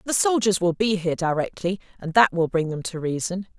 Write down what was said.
The soldiers will be here directly, and that will bring them to reason.